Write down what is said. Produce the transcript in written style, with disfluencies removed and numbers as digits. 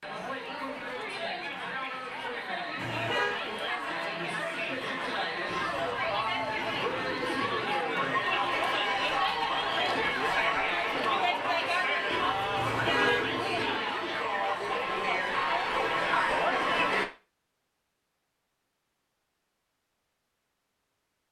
(no speech)